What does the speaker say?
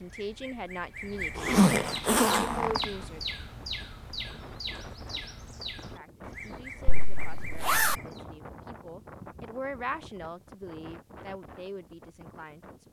Contagion had not communicated. It were irrational to believe that they would be disinclined